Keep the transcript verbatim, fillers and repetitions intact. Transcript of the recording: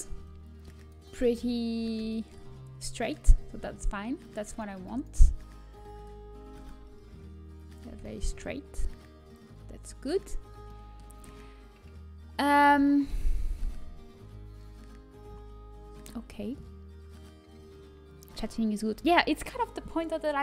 pretty straight, so that's fine. That's what I want. They're very straight. That's good. Um, okay. Chatting is good. Yeah, it's kind of the point that I